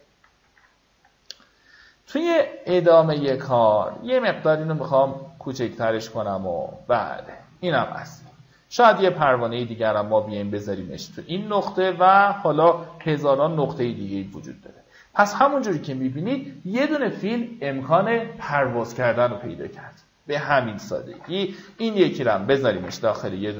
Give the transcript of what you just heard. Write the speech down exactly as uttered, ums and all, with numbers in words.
توی ادامه کار یه مقدار اینو میخوام کوچکترش کنم و بله اینم هست. شاید یه پروانه دیگر هم ما بیایم بذاریمش تو این نقطه و حالا هزاران نقطه دیگه وجود داره. پس همونجوری که میبینید یه دونه فیل امکان پرواز کردن رو پیدا کرد. به همین سادگی این یکی رو هم بذاریمش داخل یه